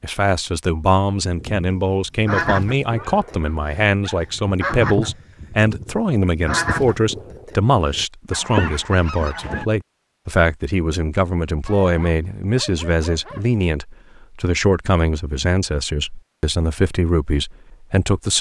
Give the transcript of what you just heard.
As fast as the bombs and cannonballs came upon me, I caught them in my hands like so many pebbles, and, throwing them against the fortress, demolished the strongest ramparts of the place. The fact that he was in government employ made Mrs. Vezes lenient to the shortcomings of his ancestors, and the 50 rupees, and took the